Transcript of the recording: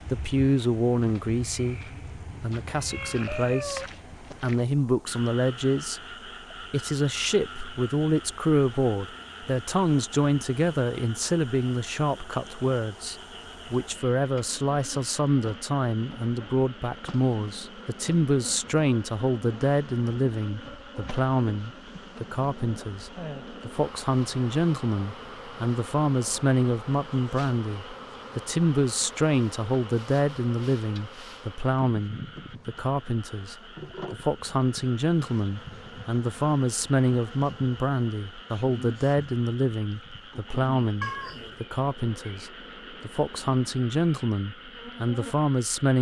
The pews are worn and greasy, and the cassocks in place, and the hymn books on the ledges. It is a ship with all its crew aboard, their tongues joined together in syllabing the sharp-cut words, which forever slice asunder time and the broad-backed moors. The timbers strain to hold the dead and the living, the ploughmen, the carpenters, the fox-hunting gentlemen, and the farmers smelling of mutton brandy. The timbers strain to hold the dead and the living, the ploughmen, the carpenters, the fox-hunting gentlemen, and the farmers smelling of mutton brandy, to hold the dead and the living, the ploughmen, the carpenters, the fox-hunting gentlemen, and the farmers smelling